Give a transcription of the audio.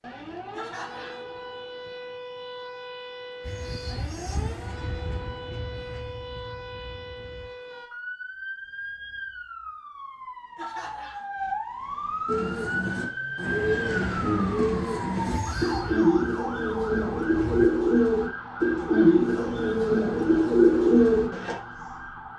(no speech)